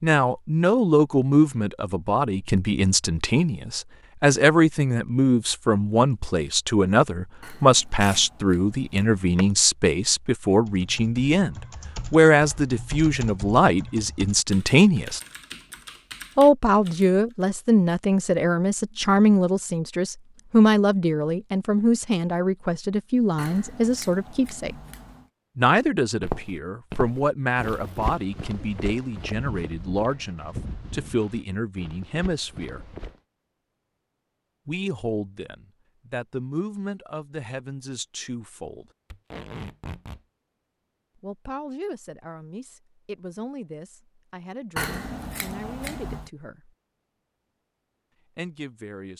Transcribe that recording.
Now, no local movement of a body can be instantaneous, as everything that moves from one place to another must pass through the intervening space before reaching the end, whereas the diffusion of light is instantaneous. Oh, pardieu, less than nothing, said Aramis, a charming little seamstress, whom I love dearly, and from whose hand I requested a few lines as a sort of keepsake. Neither does it appear from what matter a body can be daily generated large enough to fill the intervening hemisphere. We hold, then, that the movement of the heavens is twofold. Well, pardieu, said Aramis, it was only this. I had a dream, and I related it to her. And give various